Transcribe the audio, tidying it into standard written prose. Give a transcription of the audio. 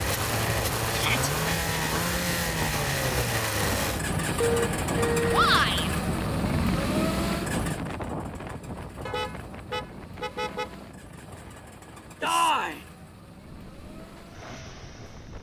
Why? Die!